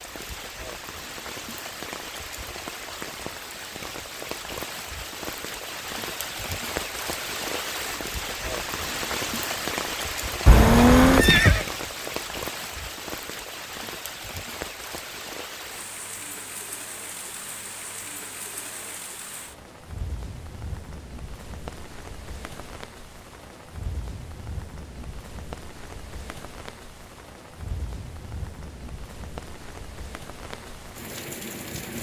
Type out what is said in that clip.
(no speech)